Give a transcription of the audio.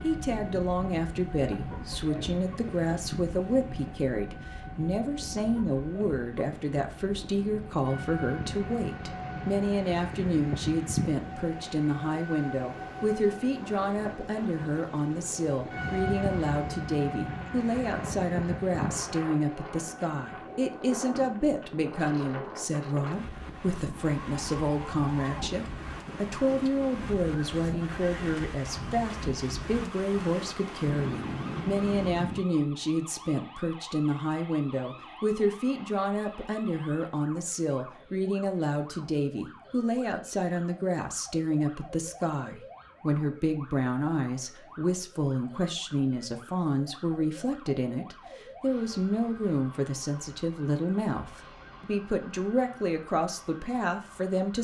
He tagged along after Betty, switching at the grass with a whip he carried, never saying a word after that first eager call for her to wait. Many an afternoon she had spent perched in the high window, with her feet drawn up under her on the sill, reading aloud to Davy, who lay outside on the grass staring up at the sky. "It isn't a bit becoming," said Rob, with the frankness of old comradeship. A 12-year-old boy was riding toward her as fast as his big gray horse could carry him. Many an afternoon she had spent perched in the high window, with her feet drawn up under her on the sill, reading aloud to Davy, who lay outside on the grass staring up at the sky. When her big brown eyes, wistful and questioning as a fawn's, were reflected in it, there was no room for the sensitive little mouth. Be put directly across the path for them to